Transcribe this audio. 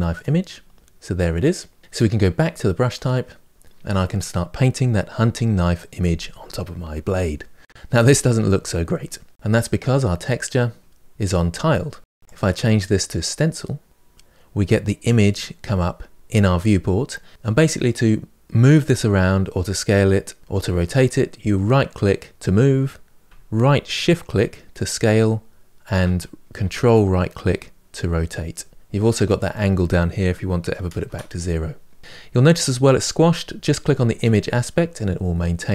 knife image. So there it is. So we can go back to the brush type and I can start painting that hunting knife image on top of my blade. Now this doesn't look so great, and that's because our texture is on tiled. If I change this to stencil, we get the image come up in our viewport, and basically to move this around or to scale it or to rotate it, you right click to move, right shift click to scale, and control right click to rotate. You've also got that angle down here if you want to ever put it back to 0. You'll notice as well it's squashed. Just click on the image aspect and it will maintain